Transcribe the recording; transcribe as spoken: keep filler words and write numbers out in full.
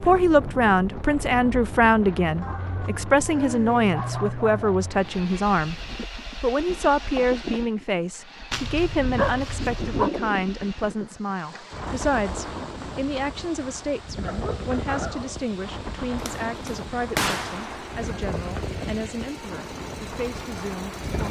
Before he looked round, Prince Andrew frowned again, expressing his annoyance with whoever was touching his arm. But when he saw Pierre's beaming face, he gave him an unexpectedly kind and pleasant smile. Besides, in the actions of a statesman, one has to distinguish between his acts as a private citizen, as a general, and as an emperor. His face resumed